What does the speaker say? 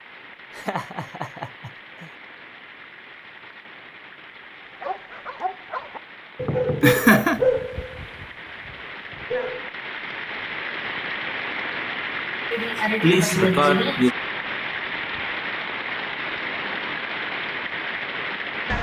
Please record your